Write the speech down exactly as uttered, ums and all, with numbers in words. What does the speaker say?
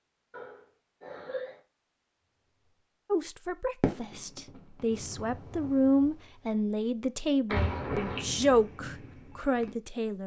Toast for breakfast. They swept the room and laid the table. "A joke!" cried the tailor.